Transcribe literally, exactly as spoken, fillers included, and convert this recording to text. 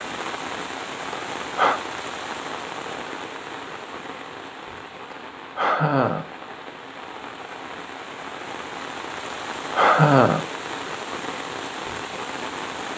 Huh. Huh.